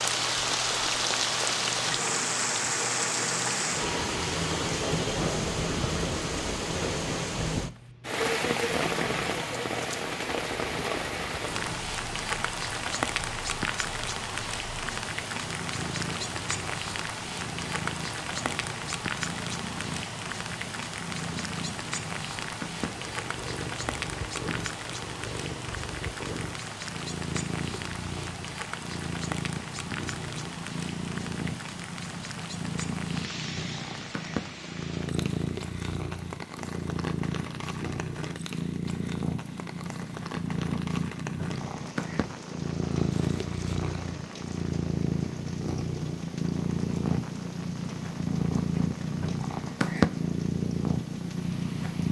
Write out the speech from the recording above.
(no speech)